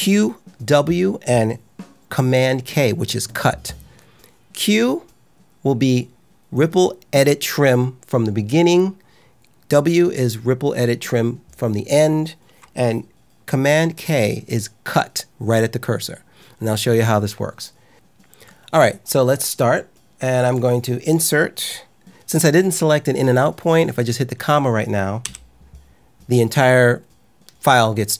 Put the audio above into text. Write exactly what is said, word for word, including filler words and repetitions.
Q, W, and Command K, which is cut. Q will be ripple, edit, trim from the beginning. W is ripple, edit, trim from the end. And Command K is cut right at the cursor. And I'll show you how this works. All right, so let's start. And I'm going to insert. Since I didn't select an in and out point, if I just hit the comma right now, the entire file gets